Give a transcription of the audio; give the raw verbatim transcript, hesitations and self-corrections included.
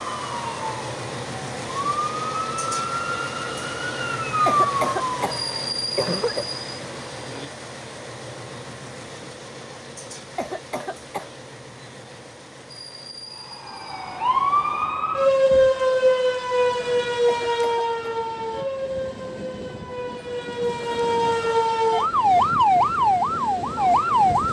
(no speech)